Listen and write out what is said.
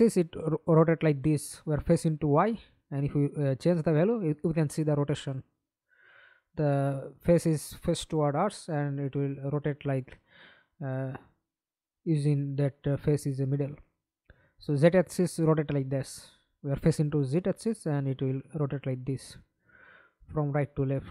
this, it rotate like this. We are facing to Y, and if we change the value, we can see the rotation. The face is faced toward us, and it will rotate like using that face is the middle. So Z axis rotate like this. We are facing to Z axis, and it will rotate like this from right to left.